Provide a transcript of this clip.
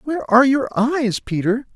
Where are your eyes, Peter?